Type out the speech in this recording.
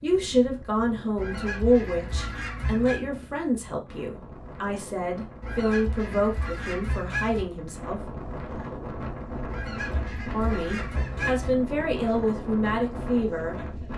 "You should have gone home to Woolwich and let your friends help you," I said, feeling provoked with him for hiding himself. Army has been very ill with rheumatic fever